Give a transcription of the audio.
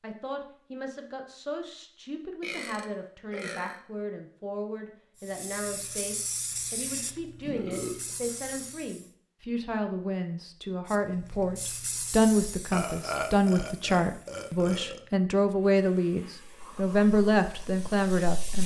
I thought he must have got so stupid with the habit of turning backward and forward in that narrow space that he would keep doing it if they set him free. Futile the winds to a heart in port, done with the compass, done with the chart, bush, and drove away the leaves. November left, then clambered up, and